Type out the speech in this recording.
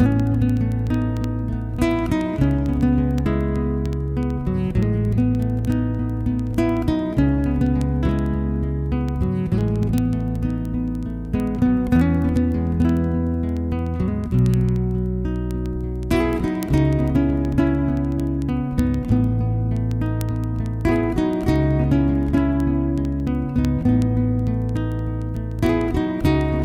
(no speech)